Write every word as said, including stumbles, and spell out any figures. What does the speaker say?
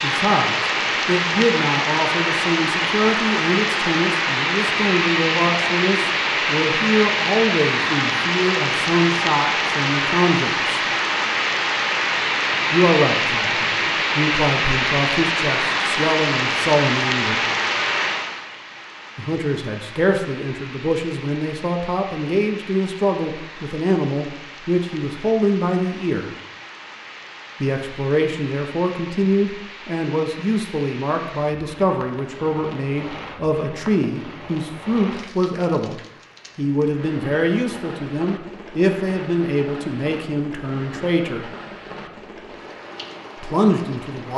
Besides, it did not offer the same security, and its tenants, notwithstanding their watchfulness, were here always in fear of some shot from the convicts. "You are right, Captain," replied Pencroft, his chest swelling with sullen anger. The hunters had scarcely entered the bushes when they saw Top engaged in a struggle with an animal which he was holding by the ear. The exploration therefore continued, and was usefully marked by a discovery which Herbert made of a tree whose fruit was edible. He would have been very useful to them if they had been able to make him turn traitor. Plunged into the water,